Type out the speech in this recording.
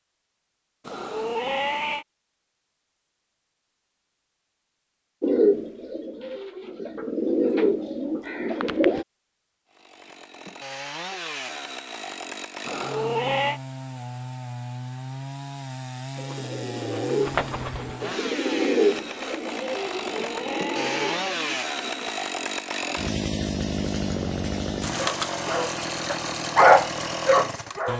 (no speech)